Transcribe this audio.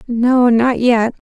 No, not yet.